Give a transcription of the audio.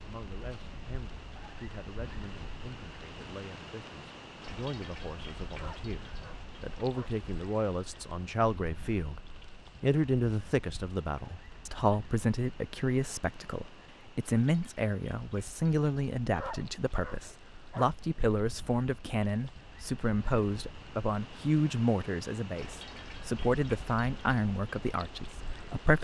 Among the rest, Hamlet, who had a regiment of infantry that lay at a distance, joined the forces of volunteers, that overtaking the royalists on Chalgrave Field, entered into the thickest of the battle. The hall presented a curious spectacle. Its immense area was singularly adapted to the purpose. Lofty pillars formed of cannon, superimposed upon huge mortars as a base, supported the fine ironwork of the arches, a perfect